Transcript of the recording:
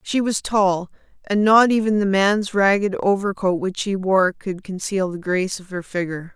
She was tall, and not even the man's ragged overcoat which she wore could conceal the grace of her figure.